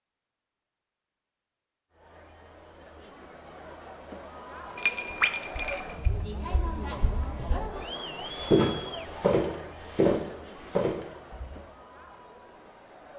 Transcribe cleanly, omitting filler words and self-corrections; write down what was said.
(no speech)